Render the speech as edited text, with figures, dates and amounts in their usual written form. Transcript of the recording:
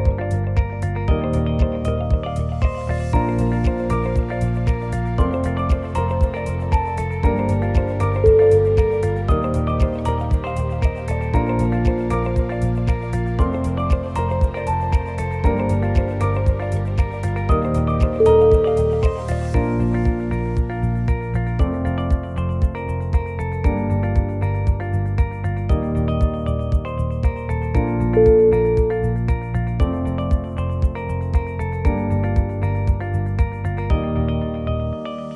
(no speech)